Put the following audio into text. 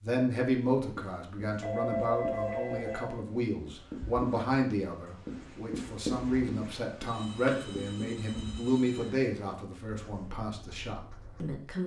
Then heavy motor cars began to run about on only a couple of wheels, one behind the other, which for some reason upset Tom dreadfully and made him gloomy for days after the first one passed the shop.